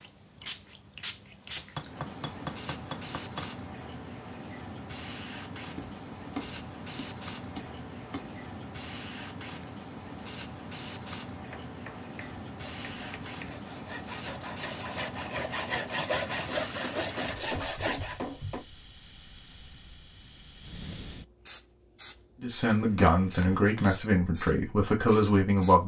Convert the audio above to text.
Descend the guns and a great mass of infantry, with the colours waving above